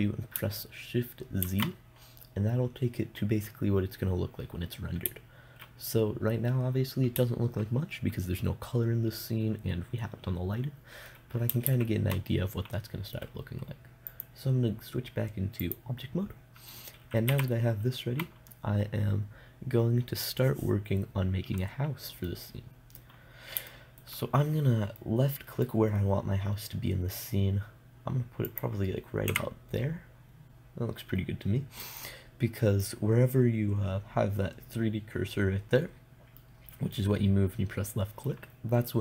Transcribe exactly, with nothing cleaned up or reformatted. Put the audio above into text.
and press Shift Z, and that'll take it to basically what it's going to look like when it's rendered. So right now, obviously, it doesn't look like much because there's no color in this scene and we haven't done the lighting, but I can kind of get an idea of what that's going to start looking like. So I'm going to switch back into object mode, and now that I have this ready, I am going to start working on making a house for this scene. So I'm going to left click where I want my house to be in this scene. I'm going to put it probably like right about there. That looks pretty good to me, because wherever you uh, have that three D cursor right there, which is what you move when you press left click, that's what